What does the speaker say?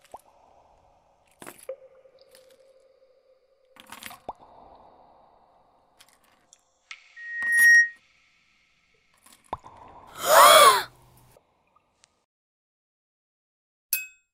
(no speech)